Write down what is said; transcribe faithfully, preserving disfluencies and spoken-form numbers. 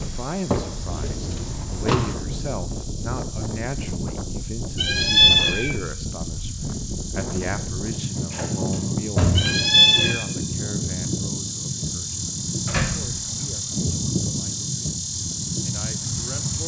If I am surprised, the lady herself not unnaturally evinces even greater astonishment at the apparition of a lone mule here on the caravan road of Persia. Of course, we are reminded, and I dreamt